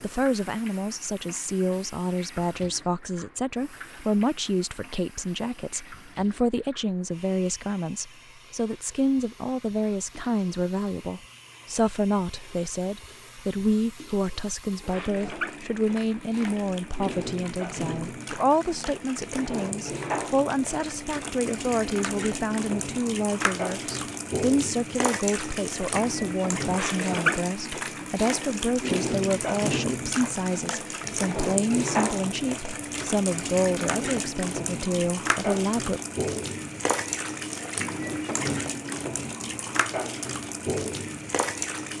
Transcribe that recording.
The furs of animals, such as seals, otters, badgers, foxes, etc., were much used for capes and jackets, and for the edgings of various garments, so that skins of all the various kinds were valuable. "Suffer not," they said, "that we, who are Tuscans by birth, should remain any more in poverty and exile." For all the statements it contains, full and satisfactory authorities will be found in the 2 larger works. Thin circular gold plates were also worn fastened on the breast, and as for brooches, they were of all shapes and sizes, some plain, simple, and cheap, some of gold or other expensive material, of elaborate gold.